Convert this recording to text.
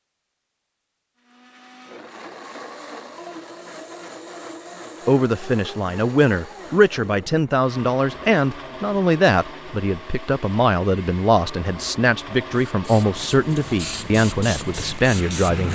Over the finish line, a winner, richer by $10,000, and not only that, but he had picked up a mile that had been lost and had snatched victory from almost certain defeat. The Antoinette with the Spaniard driving